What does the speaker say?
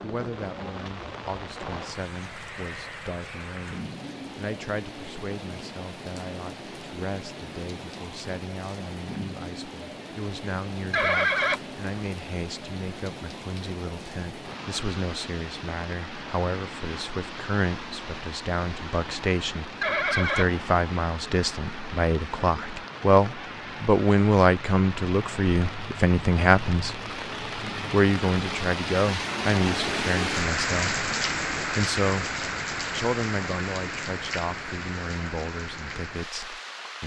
The weather that morning, August 27th, was dark and rainy, and I tried to persuade myself that I ought to rest the day before setting out on a new ice world. It was now near dark, and I made haste to make up my flimsy little tent. This was no serious matter, however, for the swift current swept us down to Buck Station, some 35 miles distant, by 8 o'clock. Well, but when will I come to look for you, if anything happens? Where are you going to try to go? I'm used to caring for myself. And so, shouldering my bundle, I trudged off through the marine boulders and thickets,